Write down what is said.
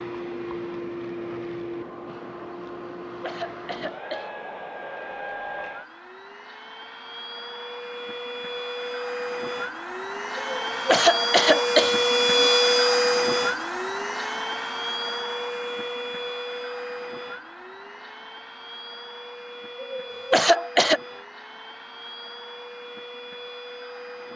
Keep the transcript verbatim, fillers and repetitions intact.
(no speech)